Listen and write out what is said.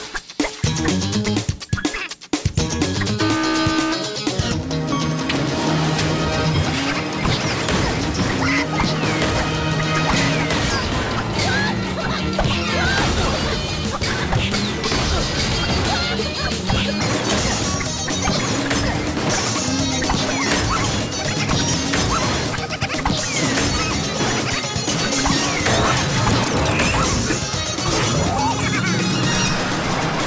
(no speech)